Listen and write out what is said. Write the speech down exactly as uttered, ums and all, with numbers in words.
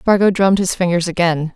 Fargo drummed his fingers again.